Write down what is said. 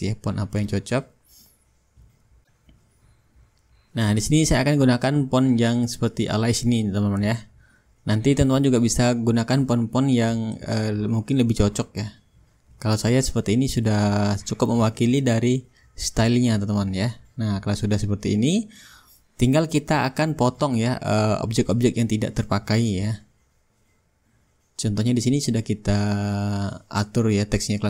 Oke, font apa yang cocok. Nah, di sini saya akan gunakan font yang seperti Alice ini, teman-teman ya. Nanti teman-teman juga bisa gunakan font-font yang mungkin lebih cocok ya. Kalau saya seperti ini sudah cukup mewakili dari stylenya, teman-teman ya. Nah, kalau sudah seperti ini, tinggal kita akan potong ya objek-objek yang tidak terpakai ya. Contohnya di sini sudah kita atur ya teksnya